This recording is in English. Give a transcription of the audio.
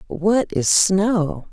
What is snow?